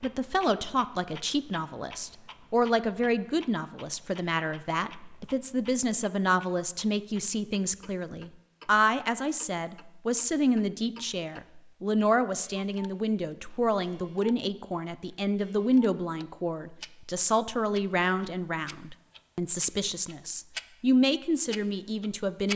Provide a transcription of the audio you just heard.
But the fellow talked like a cheap novelist, or like a very good novelist for the matter of that, if it's the business of a novelist to make you see things clearly. I, as I said, was sitting in the deep chair. Lenora was standing in the window twirling the wooden acorn at the end of the window blind cord, desultorily round and round. And suspiciousness. You may consider me even to have been